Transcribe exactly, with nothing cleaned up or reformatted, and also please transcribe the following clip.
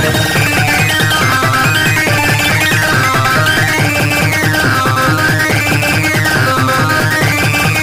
(no speech)